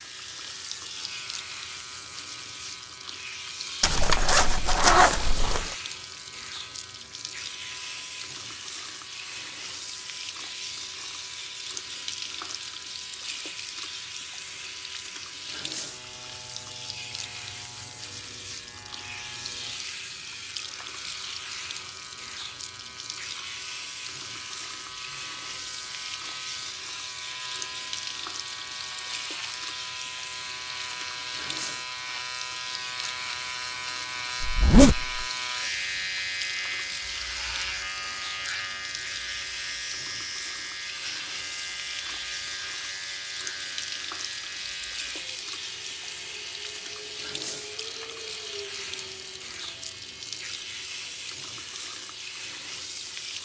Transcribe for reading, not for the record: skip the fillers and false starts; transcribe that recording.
(no speech)